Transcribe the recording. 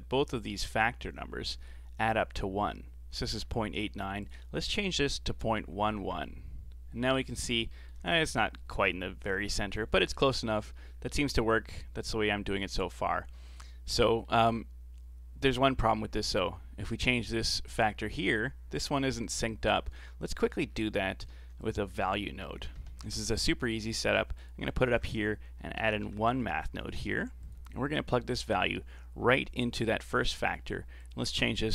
both of these factor numbers add up to 1. So this is 0.89. Let's change this to 0.11. And now we can see it's not quite in the very center, but it's close enough. That seems to work. That's the way I'm doing it so far. So there's one problem with this though. If we change this factor here, this one isn't synced up. Let's quickly do that with a value node. This is a super easy setup. I'm going to put it up here and add in one math node here. And we're going to plug this value right into that first factor. Let's change this